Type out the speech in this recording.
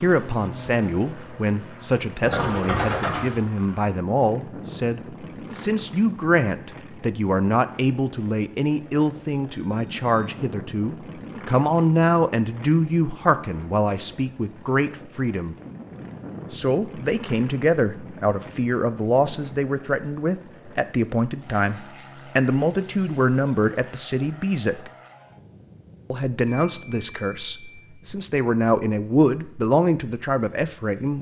Hereupon Samuel, when such a testimony had been given him by them all, said, "Since you grant that you are not able to lay any ill thing to my charge hitherto, come on now, and do you hearken while I speak with great freedom." So they came together, out of fear of the losses they were threatened with, at the appointed time. And the multitude were numbered at the city Bezek. Had denounced this curse, since they were now in a wood belonging to the tribe of Ephraim,